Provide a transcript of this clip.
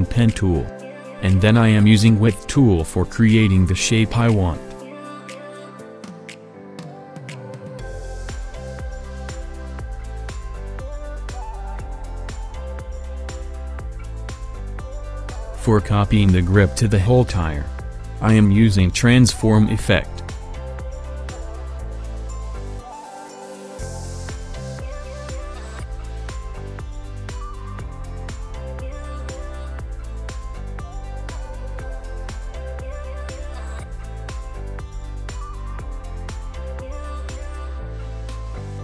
pen tool. And then I am using width tool for creating the shape I want. For copying the grip to the whole tire, I am using transform effect.